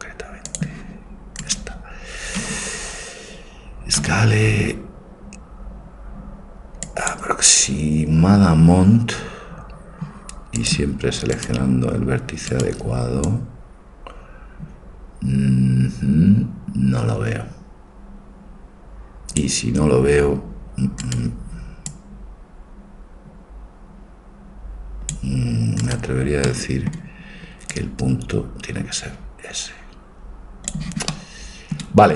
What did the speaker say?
concretamente esta. Scale aproximadamente, y siempre seleccionando el vértice adecuado. No lo veo, y si no lo veo, me atrevería a decir que el punto tiene que ser ese. Vale.